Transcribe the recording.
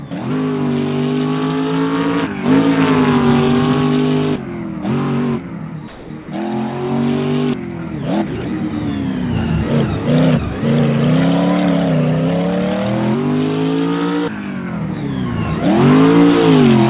(no speech)